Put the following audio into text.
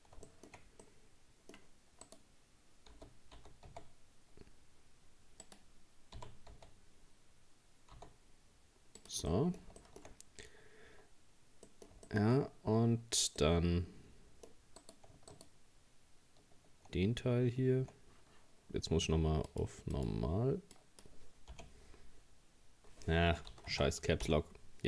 So. Ja, und dann den Teil hier. Jetzt muss ich nochmal auf normal. Ja, scheiß Caps Lock.